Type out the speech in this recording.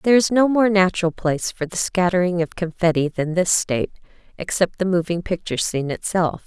There is no more natural place for the scattering of confetti than this state, except the moving picture scene itself.